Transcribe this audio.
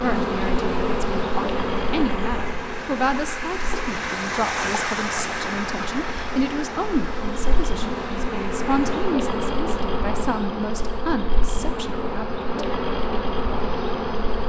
Turn to the idea of its being vital in any matter forbade the slightest hint being dropped of his having such an intention, and it was only on the supposition of his being spontaneously solicited by some most unexceptionable applicant.